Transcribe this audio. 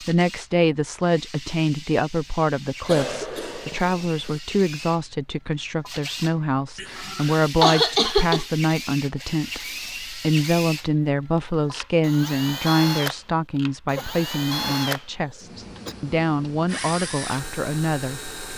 The next day, the sledge attained the upper part of the cliffs. The travelers were too exhausted to construct their snow house and were obliged to pass the night under the tent, enveloped in their buffalo skins and drying their stockings by placing them on their chests. Down one article after another,